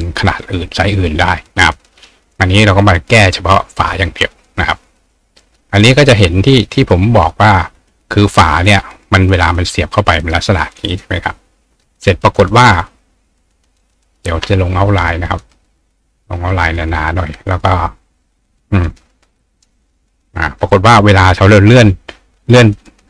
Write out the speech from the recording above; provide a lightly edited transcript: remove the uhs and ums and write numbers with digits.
ขนาดอื่นไซส์อื่นได้นะครับอันนี้เราก็มาแก้เฉพาะฝาอย่างเดียวนะครับอันนี้ก็จะเห็นที่ผมบอกว่าคือฝาเนี่ยมันเวลามันเสียบเข้าไปเป็นลักษณะนี้ใช่ไหมครับเสร็จปรากฏว่าเดี๋ยวจะลงเอาไลน์นะครับลงเอาไลน์หนาๆหน่อยแล้วก็ปรากฏว่าเวลาเราเลื่อน